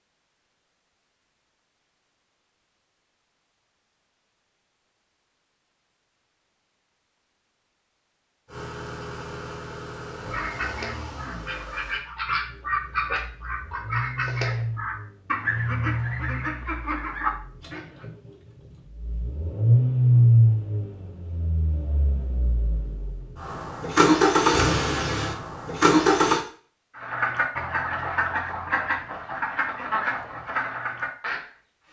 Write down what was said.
(no speech)